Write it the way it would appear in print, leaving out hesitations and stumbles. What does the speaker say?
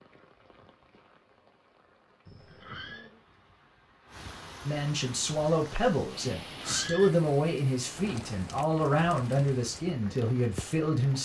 Man should swallow pebbles and stow them away in his feet and all around under the skin till he had filled himself